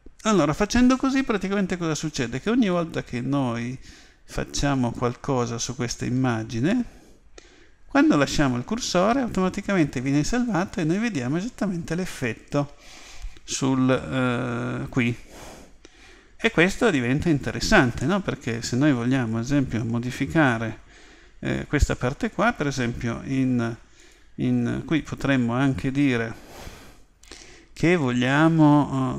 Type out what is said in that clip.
Allora, facendo così praticamente cosa succede? Che ogni volta che noi facciamo qualcosa su questa immagine, quando lasciamo il cursore automaticamente viene salvato e noi vediamo esattamente l'effetto qui. E questo diventa interessante, no? Perché se noi vogliamo, ad esempio, modificare questa parte qua, per esempio, qui potremmo anche dire che vogliamo